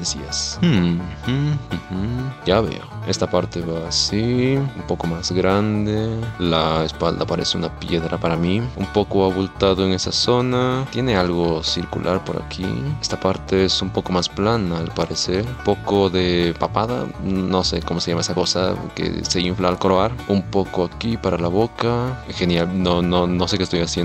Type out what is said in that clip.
Yes. Ya veo. Esta parte va así, un poco más grande. La espalda parece una piedra para mí. Un poco abultado en esa zona. Tiene algo circular por aquí. Esta parte es un poco más plana al parecer. Un poco de papada. No sé cómo se llama esa cosa que se infla al croar. Un poco aquí para la boca. Genial. No sé qué estoy haciendo.